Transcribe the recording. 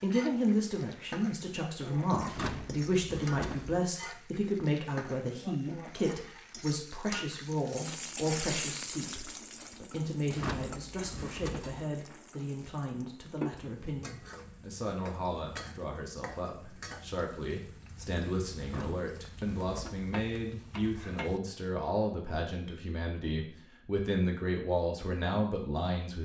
In giving him this direction, Mr Chuckster remarked that he wished that he might be blessed if he could make out whether he, Kit, was precious raw or precious cheap, but intimated by a distrustful shake of the head that he inclined to the latter opinion. I saw Norhala draw herself up, sharply, stand listening and alert. And blossoming maid, youth and oldster, all the pageant of humanity within the great walls were now but lines with